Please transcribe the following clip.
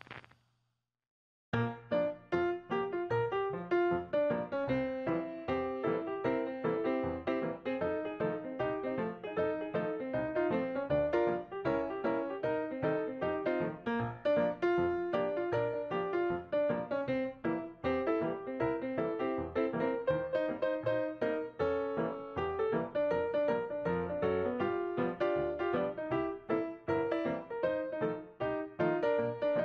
(no speech)